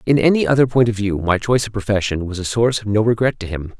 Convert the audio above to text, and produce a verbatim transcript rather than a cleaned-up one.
In any other point of view, my choice of profession was a source of no regret to him.